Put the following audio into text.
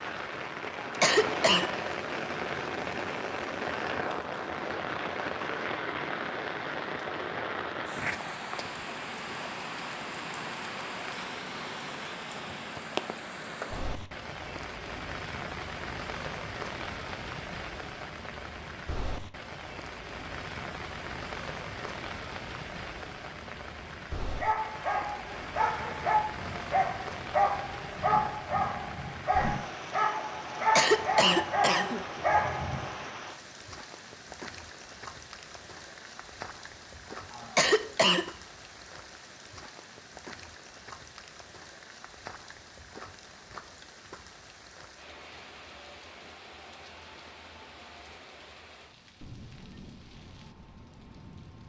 (no speech)